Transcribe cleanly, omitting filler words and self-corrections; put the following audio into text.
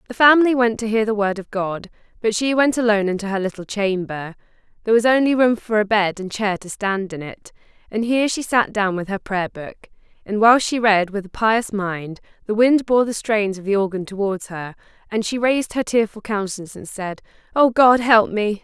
The family went to hear the word of God, but she went alone into her little chamber. There was only room for a bed and chair to stand in it, and here she sat down with her prayer book. And while she read with a pious mind, the wind bore the strains of the organ towards her, and she raised her tearful countenance and said, "O God, help me!